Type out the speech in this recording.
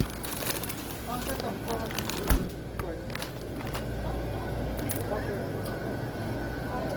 (no speech)